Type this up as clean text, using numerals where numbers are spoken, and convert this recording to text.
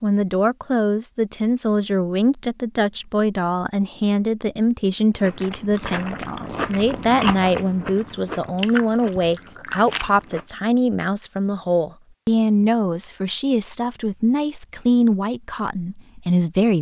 When the door closed, the tin soldier winked at the Dutch boy doll and handed the imitation turkey to the penny dolls. Late that night, when Boots was the only one awake, out popped a tiny mouse from the hole. Anne knows, for she is stuffed with nice, clean white cotton and is very